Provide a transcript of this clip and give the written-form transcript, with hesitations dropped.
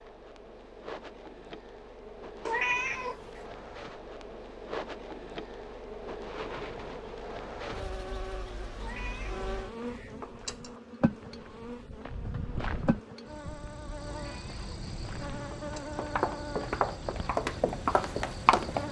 (no speech)